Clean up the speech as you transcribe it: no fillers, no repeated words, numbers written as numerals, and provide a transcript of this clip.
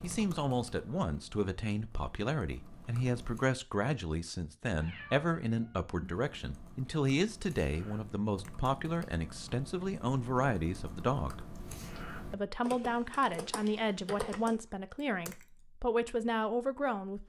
He seems almost at once to have attained popularity, and he has progressed gradually since then, ever in an upward direction, until he is today one of the most popular and extensively owned varieties of the dog. Of a tumbled-down cottage on the edge of what had once been a clearing, but which was now overgrown with